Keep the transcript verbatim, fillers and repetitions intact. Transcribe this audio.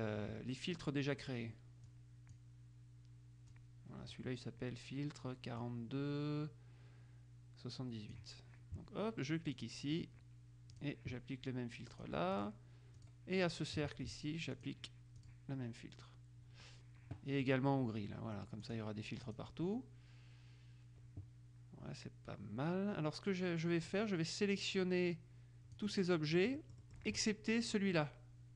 euh, les filtres déjà créés. Voilà, celui-là il s'appelle filtre quarante-deux soixante-dix-huit. Donc hop, je clique ici et j'applique le même filtre là. Et à ce cercle ici, j'applique le même filtre. Et également au gris, là. Voilà, comme ça il y aura des filtres partout. Ouais, c'est pas mal. Alors ce que je, je vais faire, je vais sélectionner tous ces objets, excepté celui-là.